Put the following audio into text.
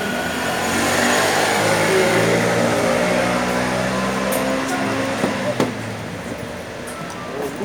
(no speech)